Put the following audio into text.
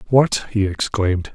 "What?" he exclaimed.